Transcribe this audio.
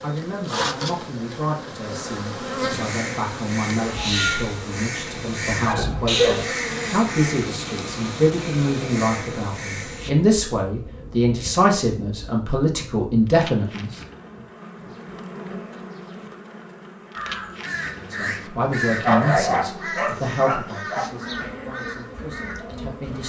I remember my mocking the bridesmaid scene as I went back on my melancholy filled rummage to the little house of waiting. How busy the streets and vivid the moving life about me. In this way, the indecisiveness and political indefiniteness by the working masses with the help of our officers, guards in prison. It had been